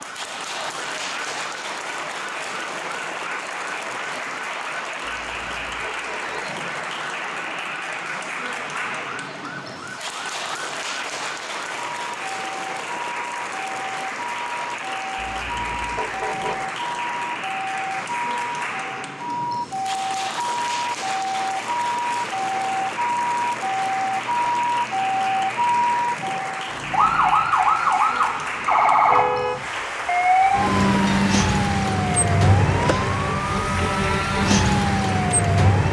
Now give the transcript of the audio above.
(no speech)